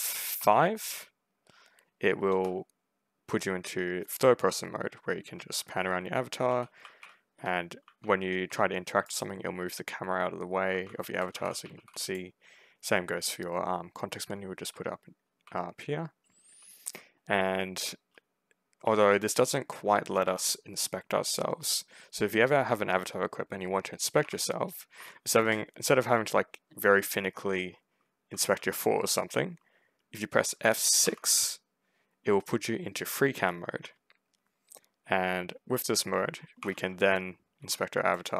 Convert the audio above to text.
5, it will put you into third-person mode, where you can just pan around your avatar, and when you try to interact with something, it'll move the camera out of the way of your avatar so you can see. Same goes for your context menu, we'll just put it up here. And although this doesn't quite let us inspect ourselves, so if you ever have an avatar equipped and you want to inspect yourself, instead of having to like very finically inspect your foot or something, if you press F6, it will put you into free cam mode. And with this mode, we can then inspect our avatar.